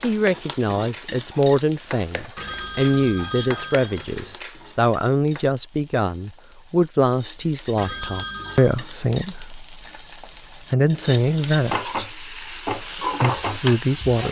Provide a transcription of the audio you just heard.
He recognized its mordant fang and knew that its ravages, though only just begun, would last his lifetime. Yeah, singing. And then singing vanished into these waters.